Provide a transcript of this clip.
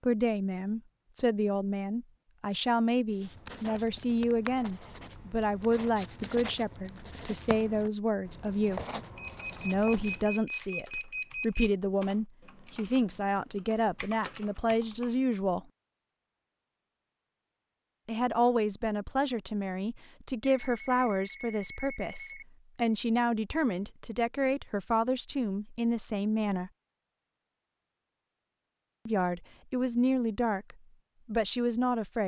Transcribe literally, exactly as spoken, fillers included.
"Good day, ma'am," said the old man. "I shall, maybe, never see you again, but I would like the Good Shepherd to say those words of you." "No, he doesn't see it," repeated the woman. "He thinks I ought to get up and act in the play just as usual." It had always been a pleasure to Mary to give her flowers for this purpose, and she now determined to decorate her father's tomb in the same manner. It was nearly dark, but she was not afraid.